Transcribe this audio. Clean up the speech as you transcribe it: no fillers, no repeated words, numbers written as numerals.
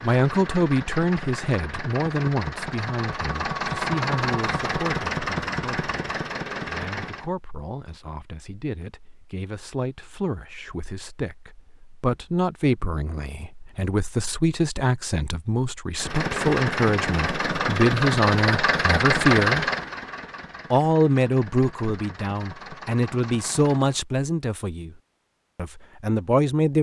My Uncle Toby turned his head more than once behind him to see how he was supported by the corporal, and the corporal, as oft as he did it, gave a slight flourish with his stick, but not vaporingly, and with the sweetest accent of most respectful encouragement, bid his honour never fear. All Meadowbrook will be down, and it will be so much pleasanter for you. And the boys made their